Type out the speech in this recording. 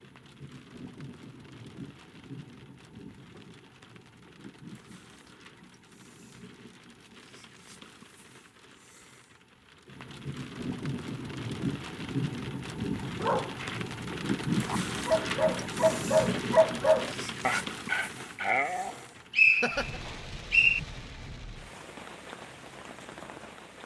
(no speech)